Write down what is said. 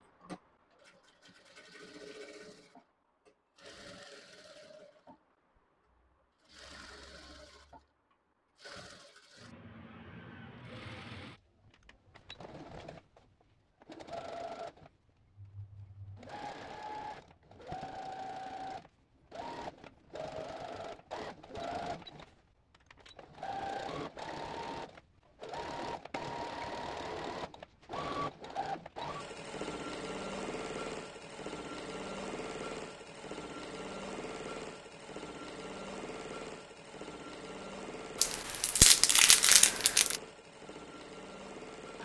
(no speech)